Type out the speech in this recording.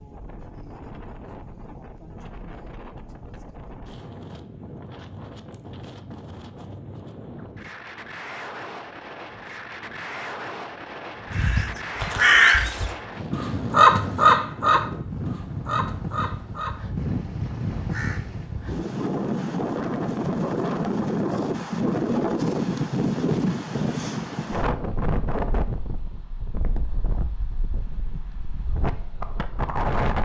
and contribute towards connection.